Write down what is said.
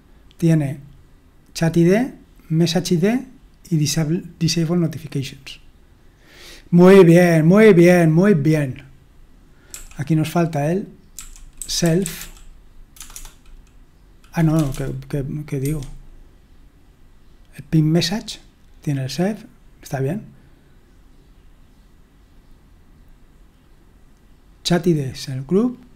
tiene Chat ID, Message ID y Disable Notifications. Muy bien, muy bien, muy bien. Aquí nos falta el Self. Ah, no, ¿qué digo? El Pin Message tiene el Self, está bien. Chat ID, Self Group.